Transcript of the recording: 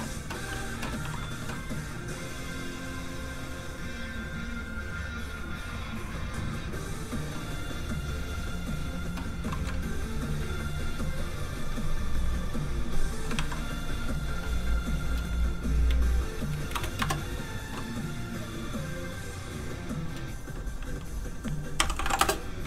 (no speech)